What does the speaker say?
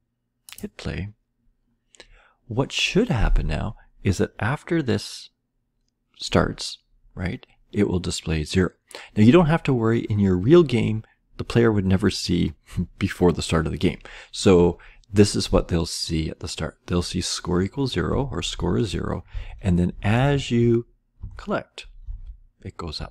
Hit play. What should happen now is that after this starts, right, it will display 0. Now you don't have to worry. In your real game, the player would never see before the start of the game. So this is what they'll see at the start. They'll see score equals 0 or score is 0. And then as you collect, it goes up.